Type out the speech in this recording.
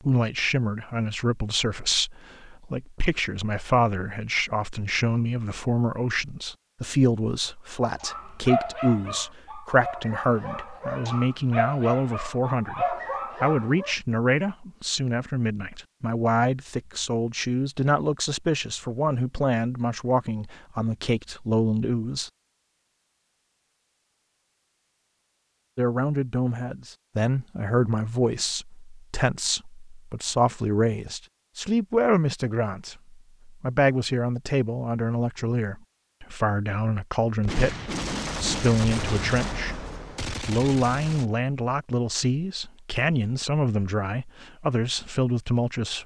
Moonlight shimmered on its rippled surface, like pictures my father had often shown me of the former oceans. The field was flat, caked ooze, cracked and hardened. I was making now well over 400. I would reach Nareda soon after midnight. My wide, thick-soled shoes did not look suspicious for one who planned much walking on the caked lowland ooze. Their rounded dome heads. Then I heard my voice, tense, but softly raised. "Sleep well, Mr. Grant." My bag was here on the table under an electrolier. Far down in a cauldron pit, spilling into a trench. Low-lying, landlocked little seas. Canyons, some of them dry, others filled with tumultuous